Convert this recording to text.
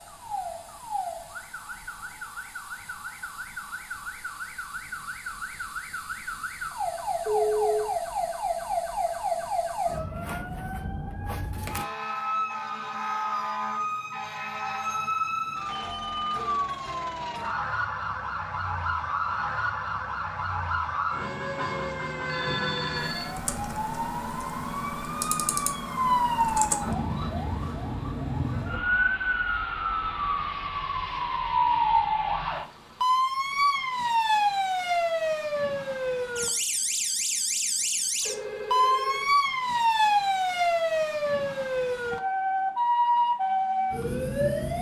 (no speech)